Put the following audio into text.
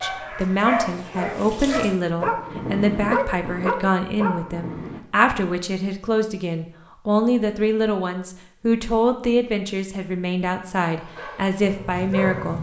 the mountain had opened a little, and the bagpiper had gone in with them, after which it had closed again. Only the three little ones who told the adventures had remained outside, as if by a miracle.